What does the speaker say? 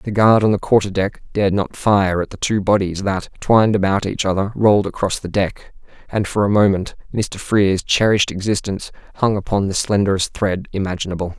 The guard on the quarterdeck dared not fire at the two bodies that, twined about each other, rolled across the deck, and for a moment Mr. Frere's cherished existence hung upon the slenderest thread imaginable.